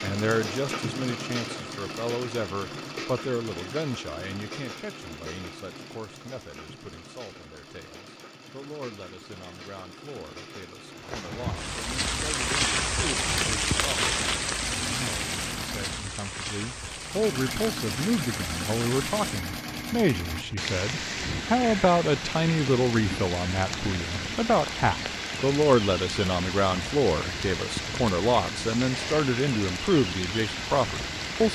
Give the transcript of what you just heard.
And there are just as many chances for a fellow as ever, but they're a little gun-shy, and you can't catch them by any such coarse method as putting salt in their tails. The Lord let us in on the ground floor to save us from the loss, but we started he said uncomfortably. Old Repulsive moved again while we were talking. Major, she said, how about a tiny little refill on that bouillon? About half. The Lord let us in on the ground floor, gave us corner lots, and then started in to improve the adjacent property.